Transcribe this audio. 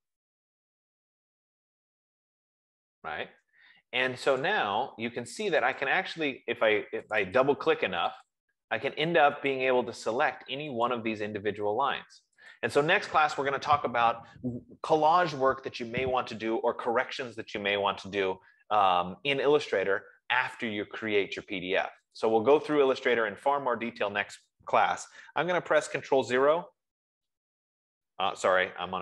right? And so now you can see that I can actually, if I double click enough, I can end up being able to select any one of these individual lines. And so next class, we're going to talk about collage work that you may want to do or corrections that you may want to do in Illustrator after you create your PDF. So we'll go through Illustrator in far more detail next class. I'm going to press Control 0. Sorry, I'm on